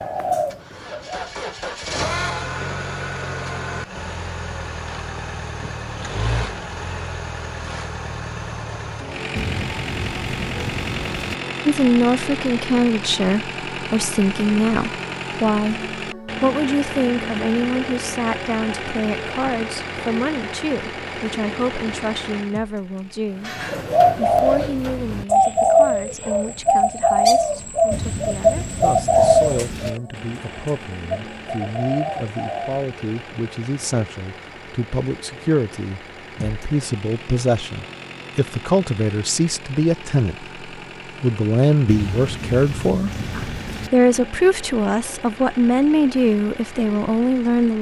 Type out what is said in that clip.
The Norfolk and Cambridgeshire are sinking now. Why? What would you think of anyone who sat down to play at cards, for money too, which I hope and trust you never will do, before he knew the names of the cards and which counted highest and took the other? Thus the soil came to be appropriated through need of the equality which is essential to public security and peaceable possession. If the cultivator ceased to be a tenant, would the land be worse cared for? There is a proof to us of what men may do if they will only learn the